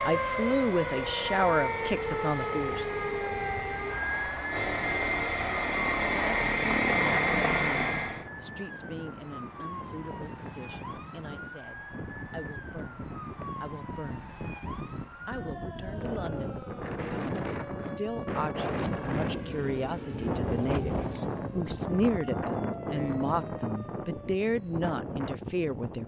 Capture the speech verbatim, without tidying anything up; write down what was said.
I flew with a shower of kicks upon the goose. The streets being in an unsuitable condition, and I said, I will burn, I will burn. I will return to London. Goblets, still objects of much curiosity to the natives, who sneered at them and mocked them, but dared not interfere with their